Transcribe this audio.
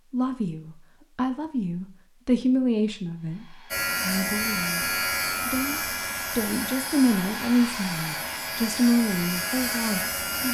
Love you. I love you. The humiliation of it. Don't, just a minute, let me say. Just a moment, oh God.